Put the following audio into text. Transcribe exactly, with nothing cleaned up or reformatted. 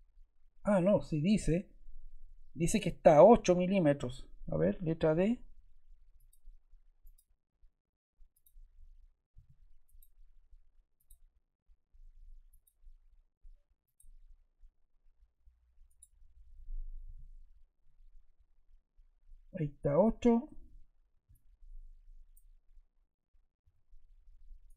Ah, no, sí dice. Dice que está a ocho milímetros. A ver, letra D. Ahí está ocho.